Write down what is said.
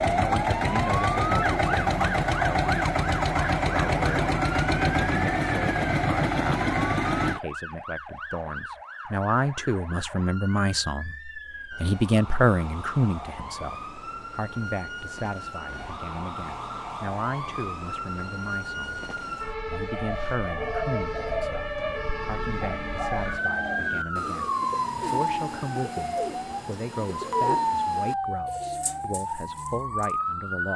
Case of neglected thorns. Now I, too, must remember my song. And he began purring and crooning to himself, harking back dissatisfied again and again. Now I, too, must remember my song. And he began purring and crooning to himself, harking back dissatisfied again and again. Four shall come with thee, for they grow as fat as white grouse. The wolf has full right under the law